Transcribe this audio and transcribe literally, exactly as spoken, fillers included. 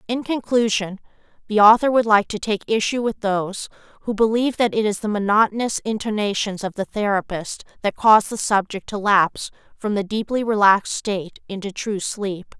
In conclusion, the author would like to take issue with those who believe that it is the monotonous intonations of the therapist that cause the subject to lapse from the deeply relaxed state into true sleep.